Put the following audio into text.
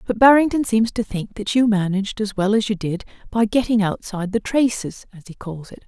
But Barrington seems to think that you managed as well as you did by getting outside the traces, as he calls it.